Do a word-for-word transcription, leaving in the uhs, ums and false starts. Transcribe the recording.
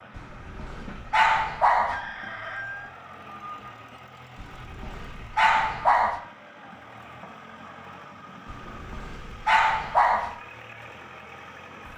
(no speech)